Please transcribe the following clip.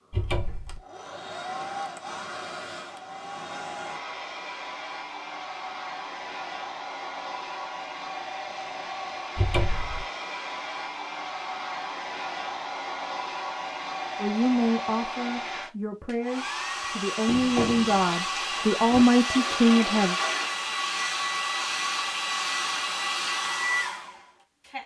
Where you may offer your prayers to the only living God, the Almighty King of Heaven.